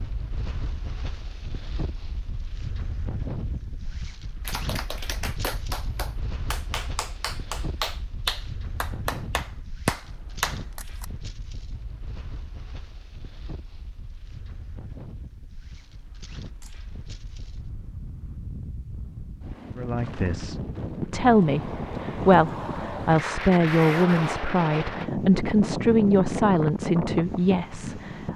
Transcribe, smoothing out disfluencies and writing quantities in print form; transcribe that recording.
Like this. Tell me. Well, I'll spare your woman's pride, and construing your silence into yes,